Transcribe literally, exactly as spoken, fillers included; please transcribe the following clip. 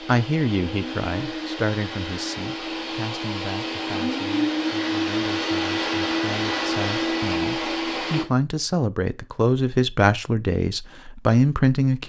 "I hear you," he cried, starting from his seat, casting back the fastenings of the window shutters with glad, sad hand, inclined to celebrate the close of his bachelor days by imprinting a